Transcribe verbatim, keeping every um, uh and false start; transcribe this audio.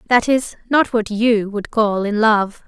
That is not what you would call in love.